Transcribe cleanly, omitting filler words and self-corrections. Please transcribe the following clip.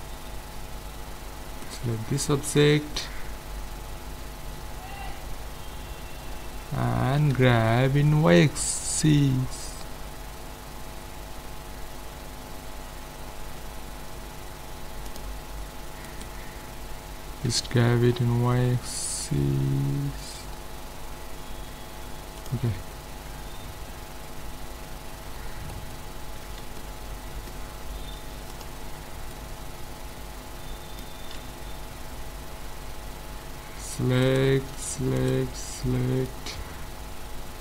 select this object and grab in y-axis. Just grab it in y-axis. Okay. Select.